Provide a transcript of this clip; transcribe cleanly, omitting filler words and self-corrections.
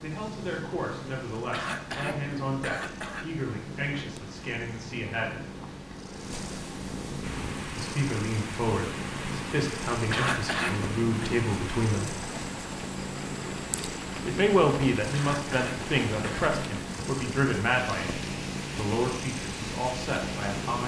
They held to their course, nevertheless, all hands on deck, eagerly, anxiously scanning the sea ahead. The speaker leaned forward, his fist pounding emphasis on the rude table between them. It may well be that he must bet that things unoppressed him or be driven mad by it. The lower features was all set by a common